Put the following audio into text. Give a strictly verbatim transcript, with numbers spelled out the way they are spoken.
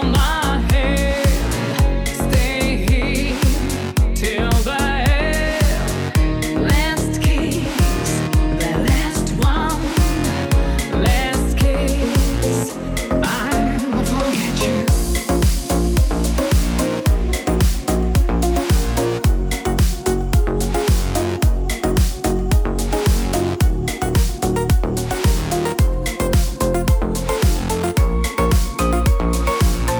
(no speech)